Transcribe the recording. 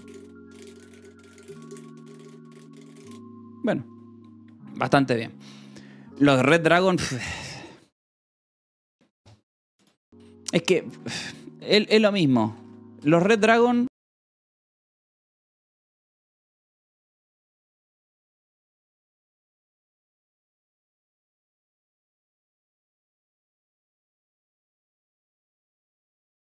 Bueno, bastante bien. Los Red Dragon... Es que es lo mismo. Los Red Dragon...